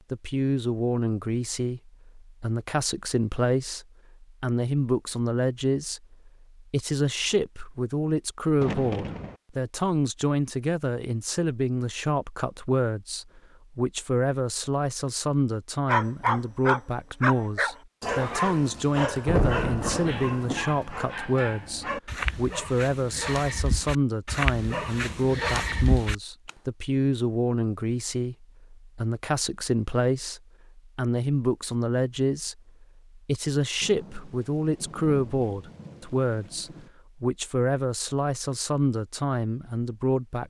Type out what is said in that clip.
The pews are worn and greasy, and the cassocks in place, and the hymn books on the ledges. It is a ship with all its crew aboard, their tongues joined together in syllabing the sharp-cut words, which forever slice asunder time and the broad-backed moors. Their tongues joined together in syllabing the sharp-cut words, which forever slice asunder time and the broad-backed moors. The pews are worn and greasy, and the cassocks in place, and the hymn books on the ledges. It is a ship with all its crew aboard, words, which forever slice asunder time and the broad-backed